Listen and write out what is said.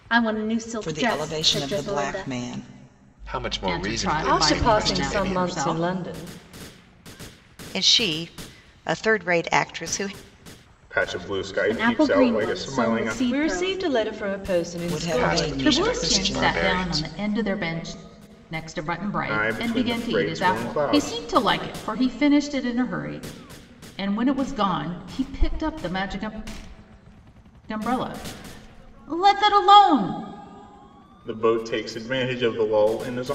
I want a new silk dress for the elevation of the black man. How much more reason? After passing some months in London. And she, a third-rate actress who... Patch of blue sky keeps out like a smiling eye. We received a letter from a person who the Woolsteins sat down on the end of their bench next to Button Bright and began to eat his apple. He seemed to like it, for he finished it in a hurry. And when it was gone, he picked up the magic umbrella. Let that alone! The boat takes advantage of the lull and is